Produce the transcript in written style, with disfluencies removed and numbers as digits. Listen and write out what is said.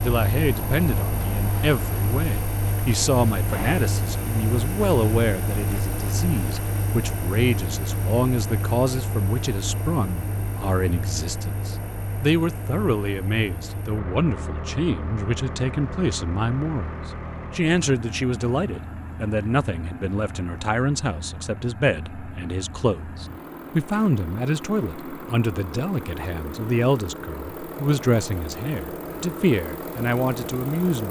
De la Haye depended on me in every way. He saw my fanaticism, and he was well aware that it is a disease which rages as long as the causes from which it has sprung are in existence. They were thoroughly amazed at the wonderful change which had taken place in my morals. She answered that she was delighted, and that nothing had been left in her tyrant's house except his bed and his clothes. We found him at his toilet, under the delicate hands of the eldest girl, who was dressing his hair. To fear, and I wanted to amuse